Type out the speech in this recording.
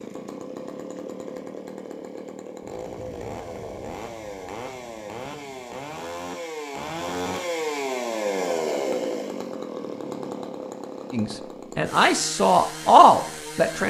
And I saw all that